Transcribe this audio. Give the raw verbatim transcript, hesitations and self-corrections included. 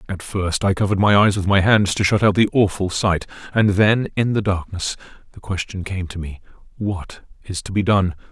At first I covered my eyes with my hands to shut out the awful sight, and then, in the darkness, the question came to me, what is to be done?